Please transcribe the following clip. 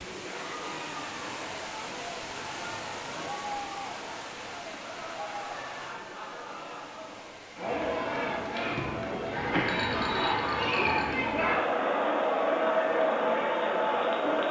(no speech)